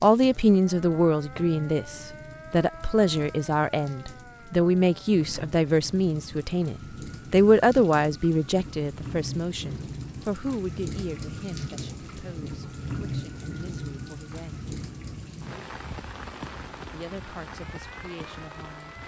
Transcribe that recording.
All the opinions of the world agree in this, that pleasure is our end, though we make use of diverse means to attain it. They would otherwise be rejected at the first motion. For who would give ear to him that should propose affliction and misery for his end? The other parts of this creation of mine